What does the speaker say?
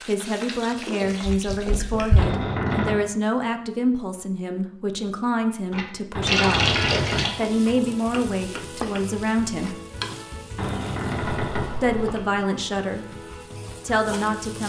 His heavy black hair hangs over his forehead, and there is no active impulse in him which inclines him to push it off, that he may be more awake to what is around him. Said with a violent shudder, "Tell them not to come